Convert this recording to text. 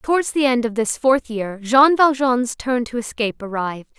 Towards the end of this 4th year, Jean Valjean's turn to escape arrived.